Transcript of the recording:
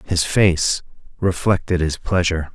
His face reflected his pleasure.